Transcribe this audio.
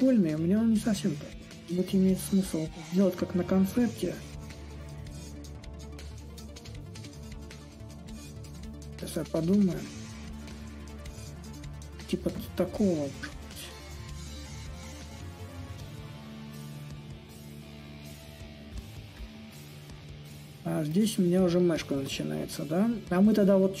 прикольные, мне он не совсем так будет иметь смысл сделать как на концепте. Сейчас я подумаю. Типа такого. А здесь у меня уже мешка начинается, да? А мы тогда вот